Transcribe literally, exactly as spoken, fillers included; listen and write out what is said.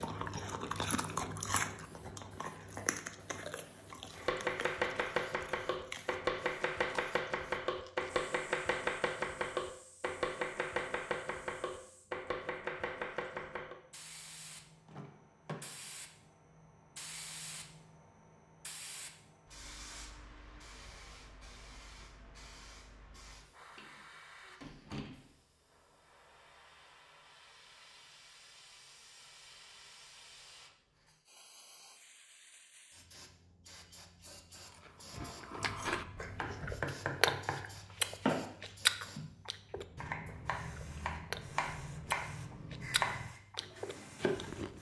(no speech)